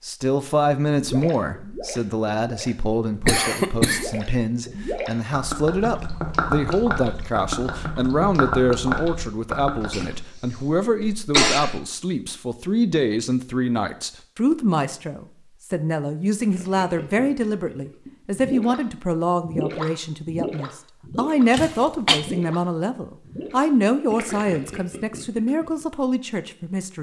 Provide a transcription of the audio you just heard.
"Still 5 minutes more," said the lad as he pulled and pushed at the posts and pins, and the house floated up. "They hold that castle, and round it there is an orchard with apples in it, and whoever eats those apples sleeps for 3 days and 3 nights. "True, maestro," said Nello, using his lather very deliberately, as if he wanted to prolong the operation to the utmost. "I never thought of placing them on a level. I know your science comes next to the miracles of Holy Church for mystery.